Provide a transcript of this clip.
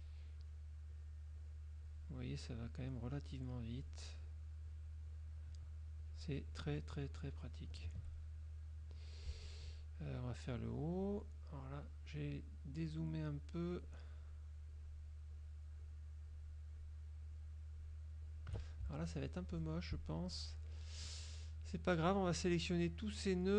Vous voyez, ça va quand même relativement vite. C'est très pratique. On va faire le haut. Alors là, j'ai dézoomé un peu. Alors là, ça va être un peu moche, je pense. C'est pas grave, on va sélectionner tous ces nœuds.